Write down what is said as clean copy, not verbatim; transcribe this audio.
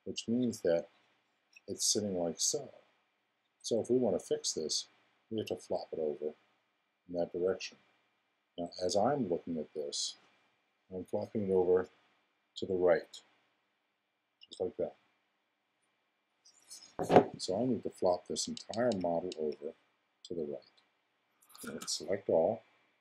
which means that it's sitting like so. So if we want to fix this, we have to flop it over in that direction. Now, as I'm looking at this, I'm flopping it over to the right, just like that. So I need to flop this entire model over to the right. And select all,